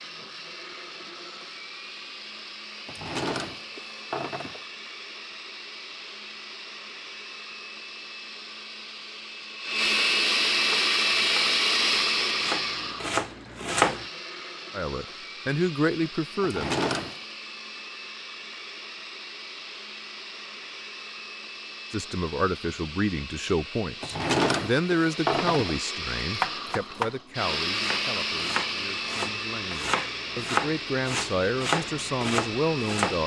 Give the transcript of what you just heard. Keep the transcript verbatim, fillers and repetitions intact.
And who greatly prefer them. System of artificial breeding to show points. Then there is the Cowley strain, kept by the Cowleys and Calipers near King's Lane, as the great-grandsire of Mister Somers' well-known dog